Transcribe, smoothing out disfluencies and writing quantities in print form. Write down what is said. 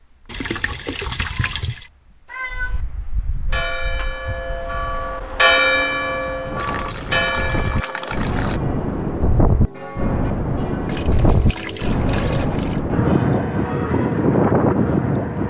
(no speech)